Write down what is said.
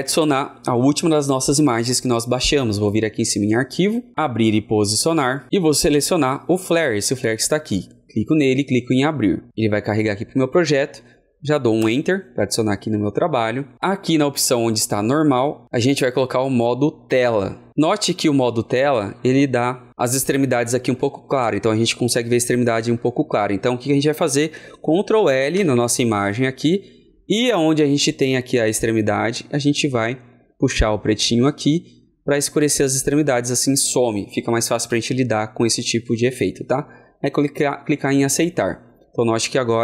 adicionar a última das nossas imagens que nós baixamos. Vou vir aqui em cima em arquivo, abrir e posicionar e vou selecionar o flare, esse flare que está aqui. Clico nele e clico em abrir. Ele vai carregar aqui para o meu projeto. Já dou um Enter para adicionar aqui no meu trabalho. Aqui na opção onde está normal, a gente vai colocar o modo tela. Note que o modo tela, ele dá as extremidades aqui um pouco claras. Então a gente consegue ver a extremidade um pouco clara. Então o que a gente vai fazer? Ctrl L na nossa imagem aqui. E onde a gente tem aqui a extremidade, a gente vai puxar o pretinho aqui para escurecer as extremidades, assim some. Fica mais fácil para a gente lidar com esse tipo de efeito, tá? É clicar em aceitar. Então note que agora